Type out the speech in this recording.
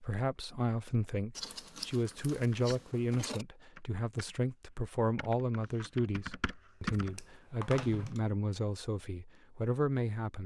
Perhaps, I often think, she was too angelically innocent to have the strength to perform all a mother's duties. Continued. I beg you, Mademoiselle Sophie, whatever may happen,